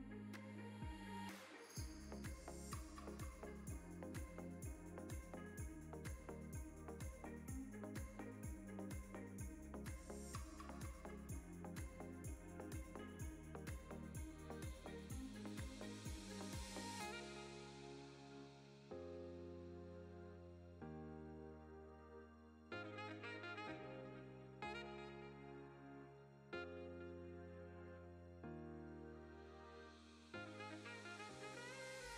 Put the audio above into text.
(no speech)